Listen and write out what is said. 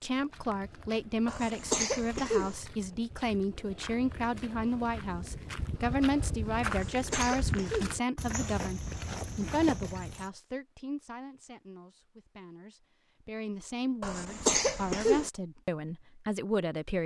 Champ Clark, late Democratic Speaker of the House, is declaiming to a cheering crowd behind the White House, governments derive their just powers from the consent of the governed. In front of the White House, 13 silent sentinels with banners bearing the same words are arrested, as it would at a period.